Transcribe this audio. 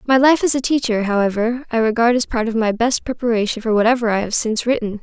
My life as a teacher, however, I regard as part of my best preparation for whatever I have since written.